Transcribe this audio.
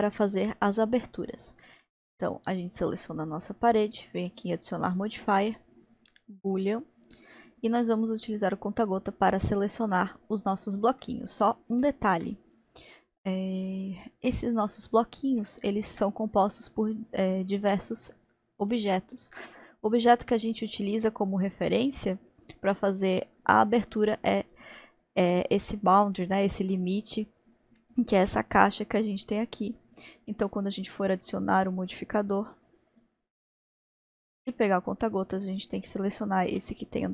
para fazer as aberturas. Então, a gente seleciona a nossa parede, vem aqui em adicionar modifier, boolean, e nós vamos utilizar o conta-gota para selecionar os nossos bloquinhos. Só um detalhe, esses nossos bloquinhos, eles são compostos por diversos objetos. O objeto que a gente utiliza como referência para fazer a abertura é esse boundary, né, esse limite, que é essa caixa que a gente tem aqui. Então, quando a gente for adicionar o modificador e pegar o conta-gotas, a gente tem que selecionar esse que tem